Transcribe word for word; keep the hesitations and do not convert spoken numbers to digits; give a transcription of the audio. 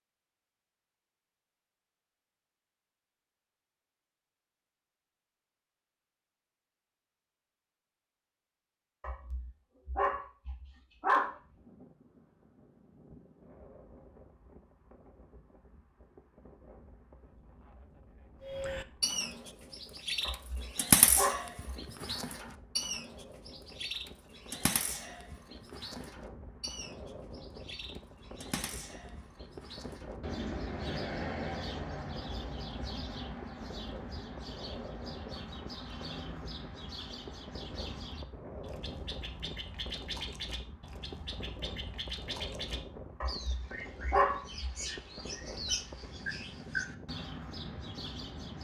(no speech)